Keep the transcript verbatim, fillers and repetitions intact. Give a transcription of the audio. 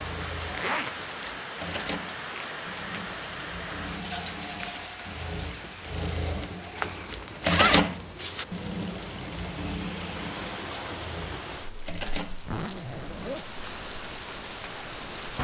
(no speech)